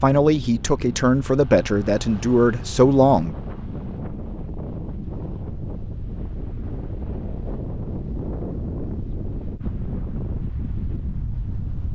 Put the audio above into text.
Finally, he took a turn for the better that endured so long.